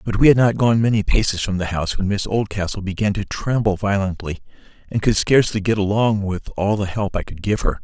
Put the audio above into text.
But we had not gone many paces from the house when Miss Oldcastle began to tremble violently, and could scarcely get along with all the help I could give her.